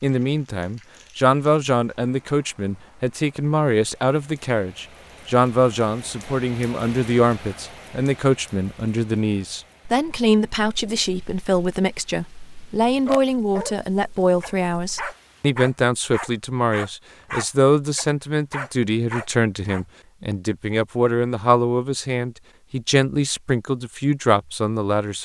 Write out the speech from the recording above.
In the meantime, Jean Valjean and the coachman had taken Marius out of the carriage, Jean Valjean supporting him under the armpits and the coachman under the knees. Then clean the pouch of the sheep and fill with the mixture. Lay in boiling water and let boil 3 hours. He bent down swiftly to Marius, as though the sentiment of duty had returned to him, and dipping up water in the hollow of his hand, he gently sprinkled a few drops on the latter's